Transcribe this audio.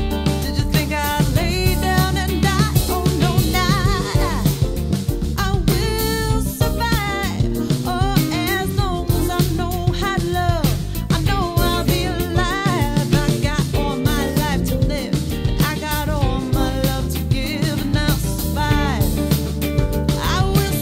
(no speech)